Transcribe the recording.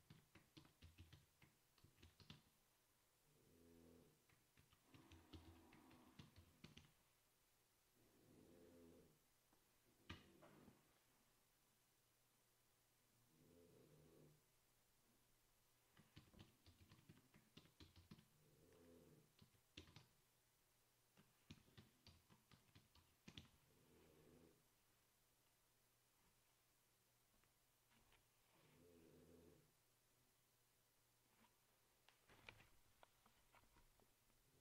(no speech)